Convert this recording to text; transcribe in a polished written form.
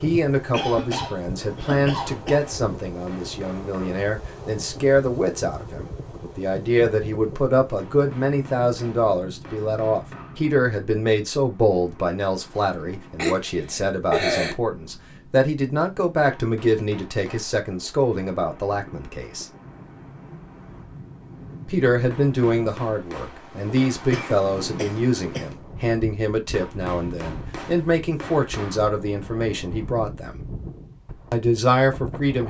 He and a couple of his friends had planned to get something on this young millionaire, then scare the wits out of him, with the idea that he would put up a good many $1,000s to be let off. Peter had been made so bold by Nell's flattery and what she had said about his importance that he did not go back to McGivney to take his second scolding about the Lackman case. Peter had been doing the hard work, and these big fellows had been using him, handing him a tip now and then, and making fortunes out of the information he brought them. My desire for freedom